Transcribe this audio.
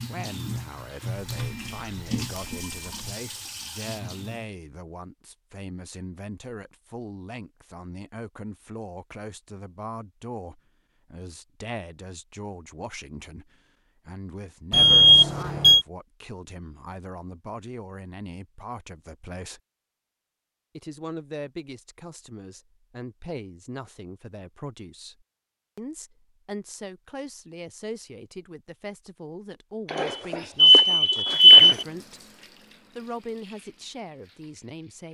When, however, they finally got into the place, there lay the once famous inventor at full length on the oaken floor close to the barred door, as dead as George Washington, and with never a sign of what killed him either on the body or in any part of the place. It is one of their biggest customers, and pays nothing for their produce. And so closely associated with the festival that always brings nostalgia to the immigrant, the robin has its share of these namesakes.